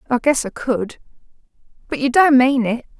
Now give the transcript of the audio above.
I guess I could. But you don't mean it.